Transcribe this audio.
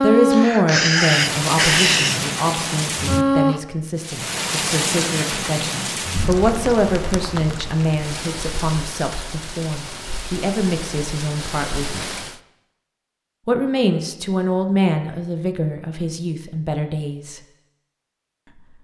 There is more in them of opposition and obstinacy than is consistent with so sacred a profession. For whatsoever personage a man takes upon himself to perform, he ever mixes his own part with it. What remains to an old man of the vigor of his youth and better days?